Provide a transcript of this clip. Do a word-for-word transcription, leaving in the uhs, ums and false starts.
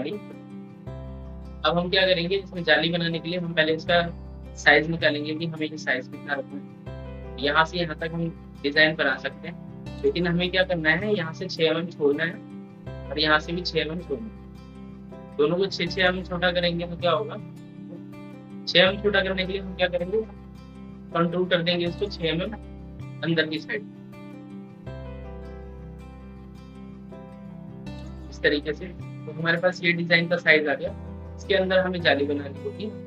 अब हम क्या करेंगे, इसमें जाली बनाने के लिए हम पहले इसका साइज निकालेंगे कि हमें ये साइज कितना रखना है। यहाँ से यहाँ तक हम डिजाइन बना सकते हैं, लेकिन हमें क्या करना है, यहाँ से छह एम एम छोड़ना है और यहाँ से भी छह एम एम छोड़ना है। दोनों को छह छह एम एम छोटा करेंगे तो क्या होगा, छह एम एम छोटा करने के लिए हम क्या करेंगे, कंट्रोल कर देंगे इसको छह एम एम अंदर की साइड, इस तरीके से। तो हमारे पास ये डिजाइन का साइज आ गया। इसके अंदर हमें जाली बनानी होगी।